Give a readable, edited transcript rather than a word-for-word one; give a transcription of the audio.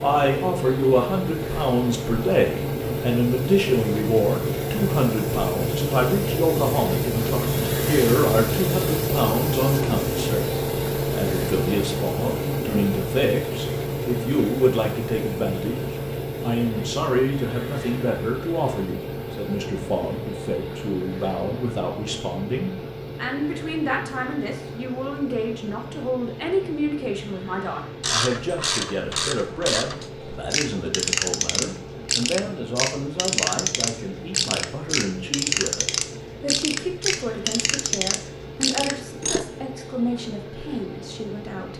I offer you £100 per day, and an additional reward, £200, if I reach Yokohama in time. Here are £200 on account, sir. Added Phileas Fogg, turning to Fix, if you would like to take advantage. I am sorry to have nothing better to offer you, said Mr. Fogg to Fix, who bowed without responding. And between that time and this, you will engage not to hold any communication with my daughter. I have just to get a bit of bread. That isn't a difficult matter. And then, as often as I like, I can eat my butter and cheese with it. But she kicked her foot against the chair and uttered a suppressed exclamation of pain as she went out.